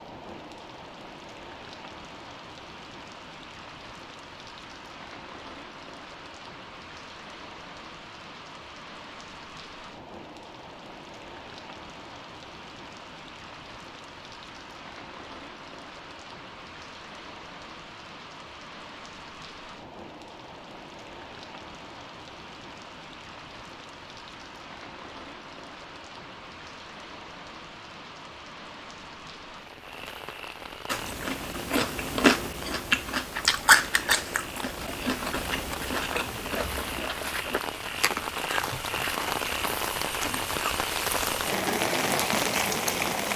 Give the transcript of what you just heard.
(no speech)